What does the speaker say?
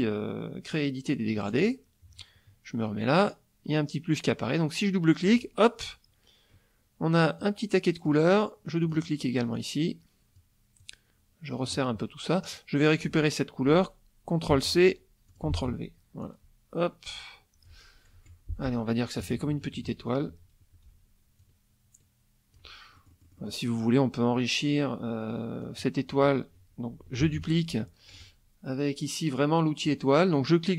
créer, éditer des dégradés. Je me remets là, il y a un petit plus qui apparaît, donc si je double-clique, hop, on a un petit taquet de couleurs, je double-clique également ici, je resserre un peu tout ça, je vais récupérer cette couleur, CTRL-C, CTRL-V, voilà, hop, allez, on va dire que ça fait comme une petite étoile. Si vous voulez, on peut enrichir cette étoile, donc je duplique, avec ici vraiment l'outil étoile, donc je clique